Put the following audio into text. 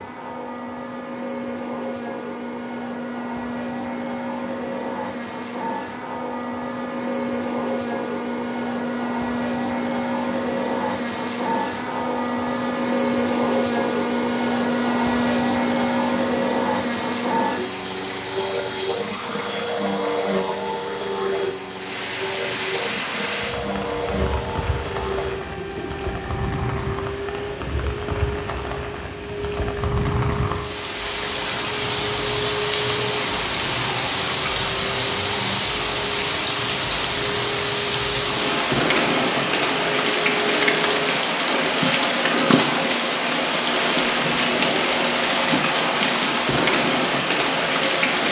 (no speech)